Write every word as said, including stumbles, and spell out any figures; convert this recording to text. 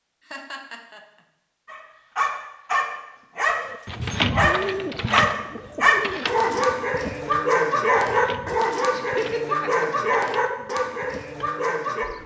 (no speech)